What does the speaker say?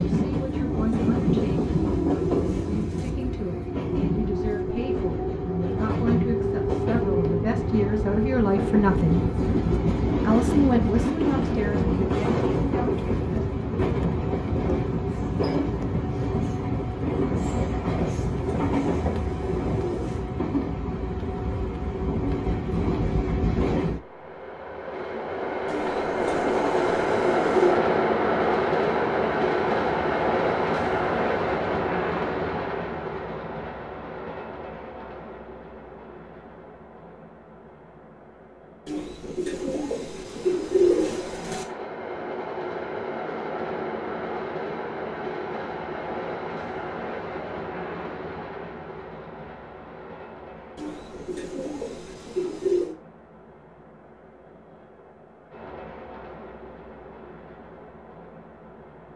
See what you're going to undertake. Sticking to it, and you deserve pay for it. You're not going to accept several of the best years out of your life for nothing. Allison went whistling upstairs and began to look out.